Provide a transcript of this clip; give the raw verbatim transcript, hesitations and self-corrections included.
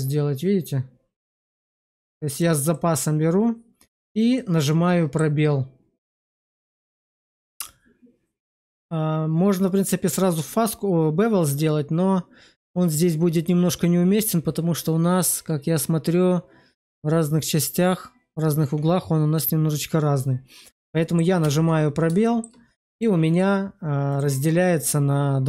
сделать, видите? То есть я с запасом беру и нажимаю пробел. Можно, в принципе, сразу фаску, bevel сделать, но он здесь будет немножко неуместен, потому что у нас, как я смотрю, в разных частях, в разных углах он у нас немножечко разный. Поэтому я нажимаю пробел, и у меня разделяется на